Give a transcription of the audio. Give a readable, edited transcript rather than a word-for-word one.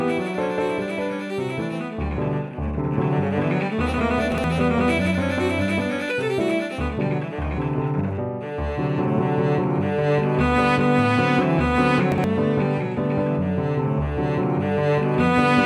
(no speech)